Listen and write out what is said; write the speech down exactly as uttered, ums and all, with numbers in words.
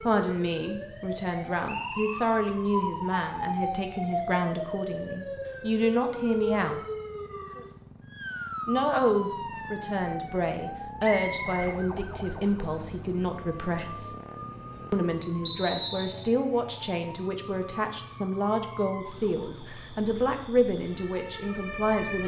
"Pardon me," returned Ralph, who thoroughly knew his man and had taken his ground accordingly. "You do not hear me out." "No," returned Bray, urged by a vindictive impulse he could not repress. The ornament in his dress were a steel watch chain to which were attached some large gold seals, and a black ribbon into which, in compliance with